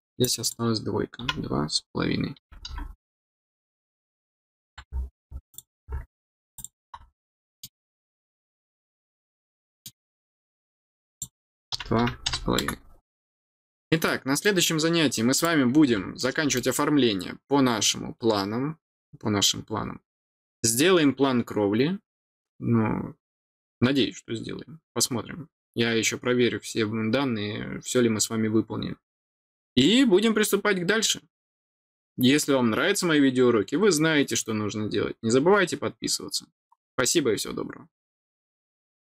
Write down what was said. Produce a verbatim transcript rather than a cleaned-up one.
Здесь осталась двойка. Два с половиной. Два с половиной. Итак, на следующем занятии мы с вами будем заканчивать оформление по нашему планам. По нашим планам. Сделаем план кровли. Ну, надеюсь, что сделаем. Посмотрим. Я еще проверю все данные, все ли мы с вами выполнили. И будем приступать к дальше. Если вам нравятся мои видеоуроки, вы знаете, что нужно делать. Не забывайте подписываться. Спасибо и всего доброго.